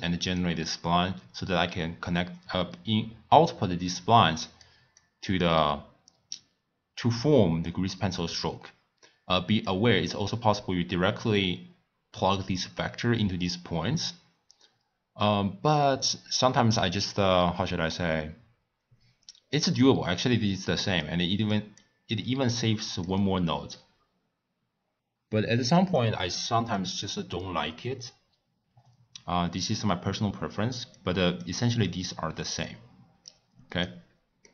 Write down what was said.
and generate the spline so that I can connect output these splines to form the grease pencil stroke. Be aware, it's also possible you directly plug this vector into these points. But sometimes I just how should I say? It's doable. Actually, it's the same, and it even saves one more node. But at some point, I sometimes just don't like it. This is my personal preference, but essentially these are the same. Okay.